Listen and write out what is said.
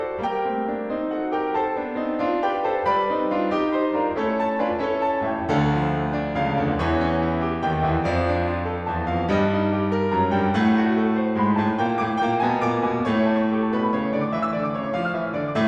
(no speech)